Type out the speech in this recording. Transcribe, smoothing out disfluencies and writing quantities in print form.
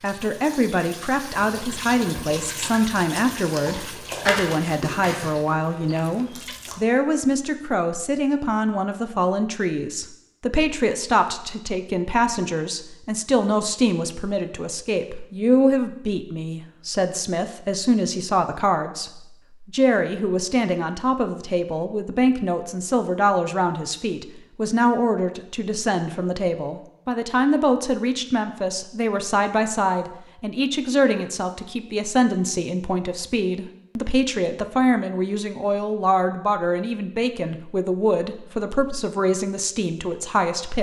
After everybody crept out of his hiding place sometime afterward, everyone had to hide for a while, you know, there was Mr. Crow sitting upon one of the fallen trees. The Patriot stopped to take in passengers, and still no steam was permitted to escape. "You have beat me," said Smith as soon as he saw the cards. Jerry, who was standing on top of the table with the banknotes and silver dollars round his feet, was now ordered to descend from the table. By the time the boats had reached Memphis, they were side by side, and each exerting itself to keep the ascendancy in point of speed. The Patriot, the firemen were using oil, lard, butter, and even bacon with the wood for the purpose of raising the steam to its highest pitch.